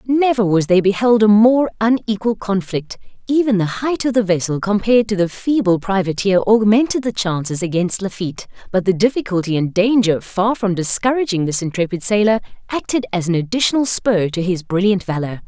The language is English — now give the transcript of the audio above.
Never was there beheld a more unequal conflict. Even the height of the vessel compared to the feeble privateer augmented the chances against Lafitte, but the difficulty and danger, far from discouraging this intrepid sailor, acted as an additional spur to his brilliant valour.